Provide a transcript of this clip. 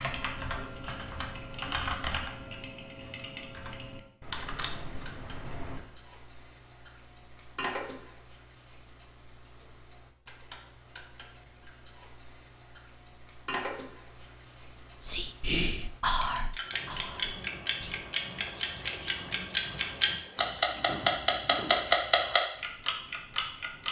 (no speech)